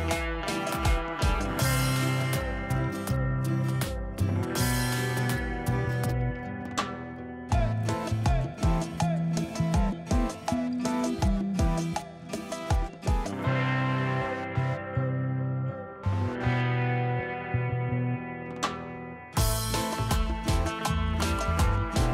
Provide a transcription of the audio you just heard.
(no speech)